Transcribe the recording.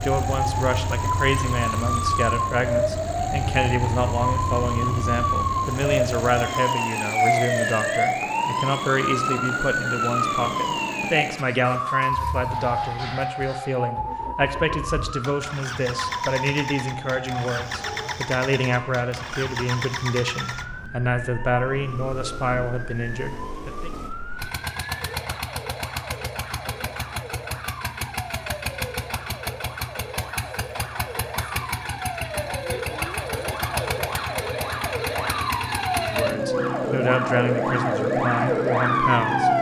Joe at once rushed like a crazy man among the scattered fragments, and Kennedy was not long in following his example. "The millions are rather heavy, you know," resumed the doctor. "They cannot very easily be put into one's pocket." "Thanks, my gallant friends," replied the doctor with much real feeling. "I expected such devotion as this, but I needed these encouraging words." The dilating apparatus appeared to be in good condition, and neither the battery nor the spiral had been injured. No doubt drowning the prisoner's reply, 100 pounds.